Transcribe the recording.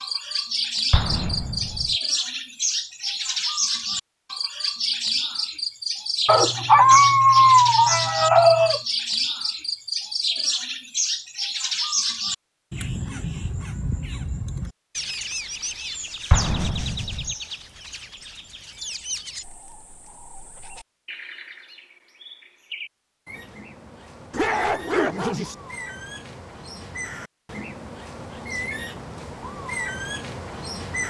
(no speech)